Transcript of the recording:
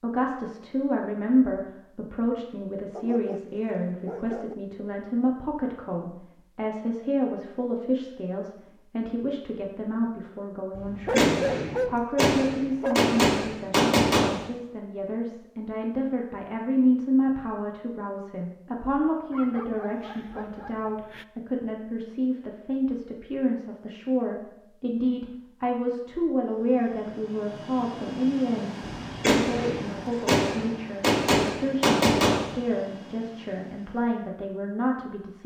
Augustus, too, I remember, approached me with a serious air and requested me to lend him a pocket comb, as his hair was full of fish scales, and he wished to get them out before going on shore. Parker appeared to be someone more possessed than the others, and I endeavored by every means in my power to rouse him. Upon looking in the direction pointed out, I could not perceive the faintest appearance of the shore. Indeed, I was too well aware that we were far from any land, in the hope of nature, exertion of their stare and gesture, implying that they were not to be deceived.